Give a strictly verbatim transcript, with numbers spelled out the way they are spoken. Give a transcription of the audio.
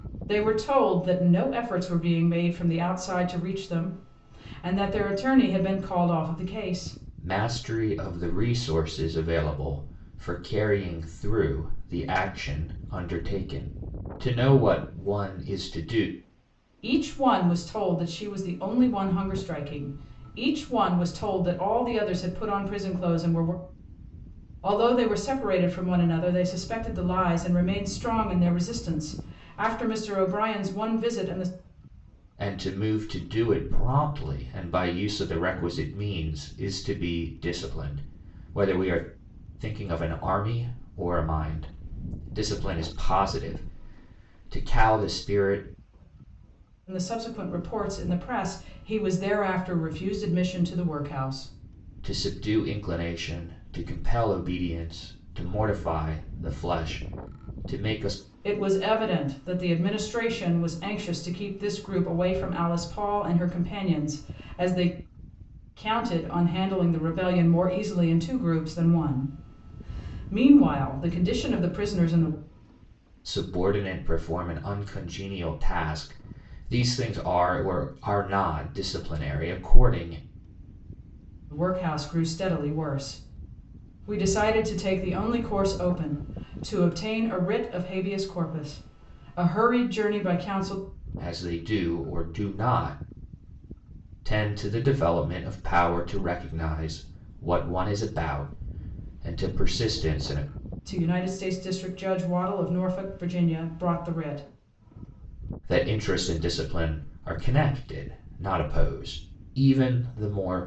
They were told that no efforts were being made from the outside to reach them, and that their attorney had been called off of the case. Mastery of the resources available for carrying through the action undertaken. To know what one is to do. Each one was told that she was the only one hunger striking. Each one was told that all the others had put on prison clothes and were... Although they were separated from one another, they suspected the lies and remained strong in their resistance. After Mister O'Brien's one visit and the... And to move to do it promptly and by use of the requisite means is to be disciplined, whether we are thinking of an army or a mind. Discipline is positive. To cow the spirit. In the subsequent reports in the press, he was thereafter refused admission to the workhouse. To subdue inclination, to compel obedience, to mortify the flesh, to make us... It was evident that the administration was anxious to keep this group away from Alice Paul and her companions, as they counted on handling the rebellion more easily in two groups than one. Meanwhile, the condition of the prisoners in the... Subordinate perform an uncongenial task. These things are or are not disciplinary according... The workhouse grew steadily worse. We decided to take the only course open, to obtain a writ of habeas corpus, a hurried journey by counsel, as they do or do not tend to the development of power to recognize what one is about and to persistence in it. To United States District Judge Waddle of Norfolk, Virginia, brought the writ. That interest and discipline are connected, not opposed. Even the more